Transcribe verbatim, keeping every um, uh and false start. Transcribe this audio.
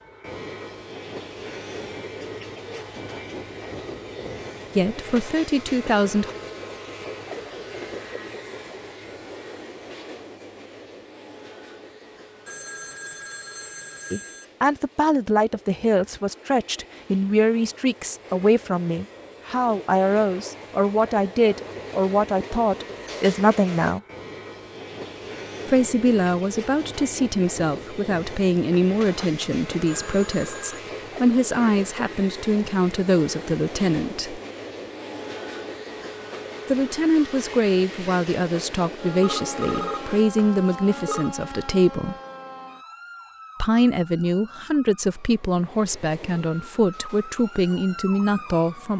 Yet for thirty-two thousand and the pallid light of the hills was stretched in weary streaks away from me. How I arose, or what I did, or what I thought, is nothing now. Fray Sibyla was about to seat himself without paying any more attention to these protests, when his eyes happened to encounter those of the lieutenant. The lieutenant was grave while the others talked vivaciously, praising the magnificence of the table. Pine Avenue, hundreds of people on horseback and on foot were trooping into Minato from